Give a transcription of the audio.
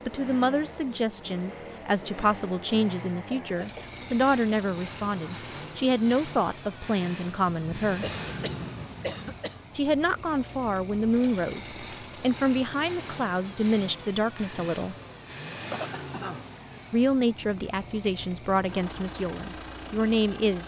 But to the mother's suggestions as to possible changes in the future, the daughter never responded. She had no thought of plans in common with her. She had not gone far when the moon rose, and from behind the clouds diminished the darkness a little. Real nature of the accusations brought against Miss Yolen. Your name is